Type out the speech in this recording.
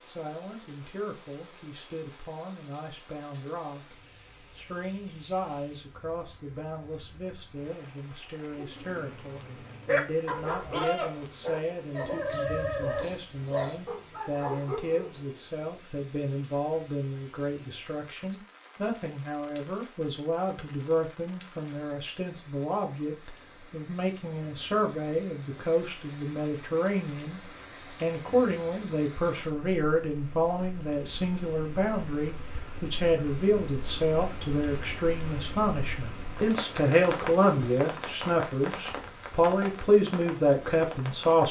Silent and tearful, he stood upon an ice-bound rock, straining his eyes across the boundless vista of the mysterious territory. And did it not give in its sad and too convincing testimony that Antibes itself had been involved in the great destruction? Nothing, however, was allowed to divert them from their ostensible object of making a survey of the coast of the Mediterranean, and accordingly they persevered in following that singular boundary which had revealed itself to their extreme astonishment. Hence to hail Columbia, snuffers. Polly, please move that cup and saucer